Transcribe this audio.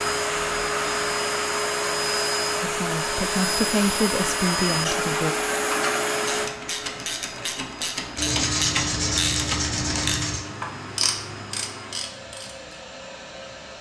sounds prognosticated a speedy end to the war.